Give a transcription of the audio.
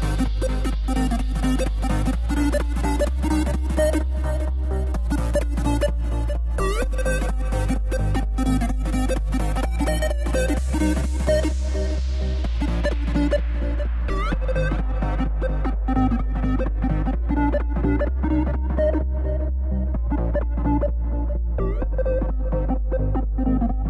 (no speech)